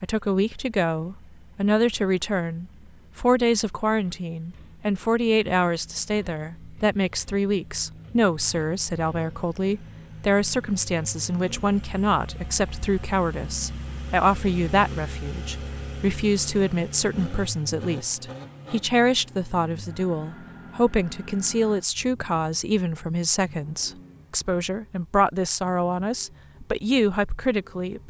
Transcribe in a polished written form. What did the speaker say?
I took a week to go, another to return, 4 days of quarantine, and 48 hours to stay there. That makes 3 weeks." "No, sir," said Albert coldly. "There are circumstances in which one cannot, except through cowardice. I offer you that refuge. Refuse to admit certain persons at least." He cherished the thought of the duel, hoping to conceal its true cause even from his seconds. "Exposure, and brought this sorrow on us. But you hypocritically